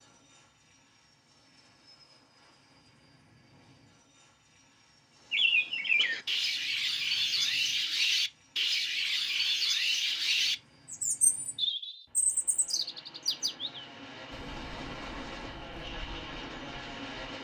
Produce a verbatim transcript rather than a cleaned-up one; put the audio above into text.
(no speech)